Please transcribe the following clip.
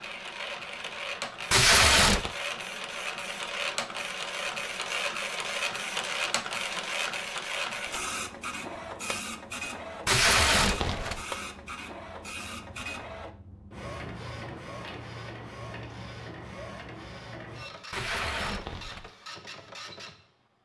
(no speech)